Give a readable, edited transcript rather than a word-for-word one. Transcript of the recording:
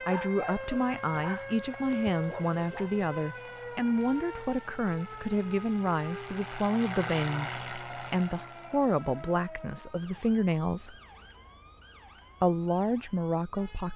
I drew up to my eyes each of my hands one after the other, and wondered what occurrence could have given rise to the swelling of the veins and the horrible blackness of the fingernails. A large morocco pocket